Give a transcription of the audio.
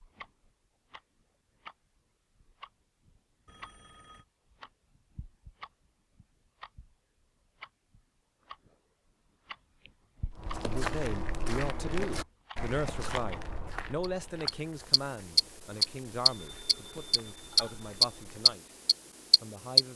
We ought to do. The nurse replied, no less than a king's command and a king's army could put me out of my body tonight. From the hive of